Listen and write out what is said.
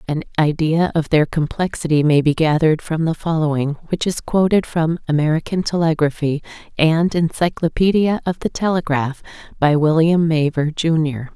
An idea of their complexity may be gathered from the following, which is quoted from American Telegraphy and Encyclopedia of the Telegraph by William Mavor, Jr.